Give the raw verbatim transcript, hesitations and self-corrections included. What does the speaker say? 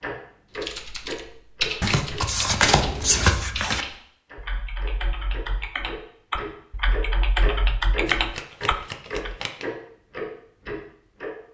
(no speech)